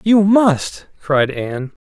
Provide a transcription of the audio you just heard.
"You must!" cried Anne.